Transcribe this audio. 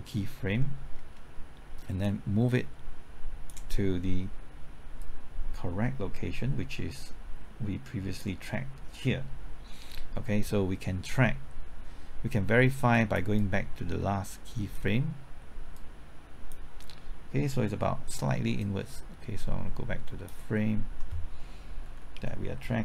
keyframe and then move it to the correct location, which is we previously tracked here. Okay, so we can track, we can verify by going back to the last keyframe. Okay, so it's about slightly inwards. Okay, so I want to go back to the frame that we are tracking.